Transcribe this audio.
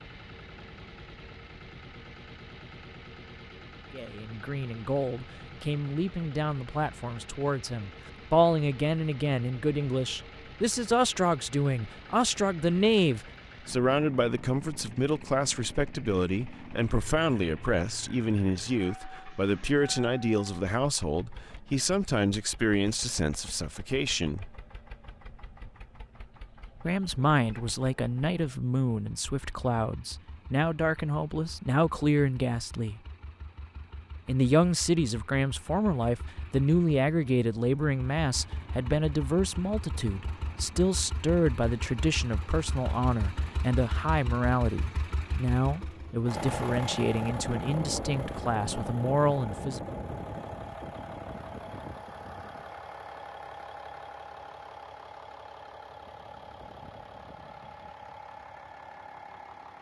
in green and gold, came leaping down the platforms towards him, bawling again and again in good English, "This is Ostrog's doing! Ostrog the knave!" Surrounded by the comforts of middle-class respectability, and profoundly oppressed, even in his youth, by the Puritan ideals of the household, he sometimes experienced a sense of suffocation. Graham's mind was like a night of moon and swift clouds, now dark and hopeless, now clear and ghastly. In the young cities of Graham's former life, the newly aggregated laboring mass had been a diverse multitude, still stirred by the tradition of personal honor and a high morality. Now, it was differentiating into an indistinct class with a moral and physical.